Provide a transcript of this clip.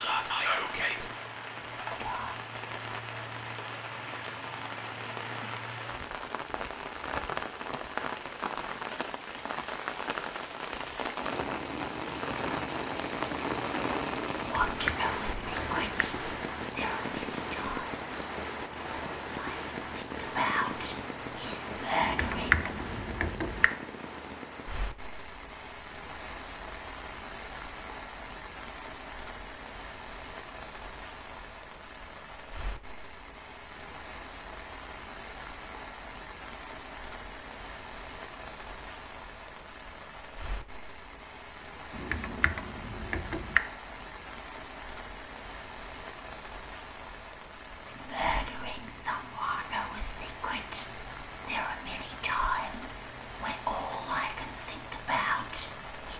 That I locate. Want to know the secret? There are many times I think about his murderings. Murdering someone or a secret. There are many times where all I can think about is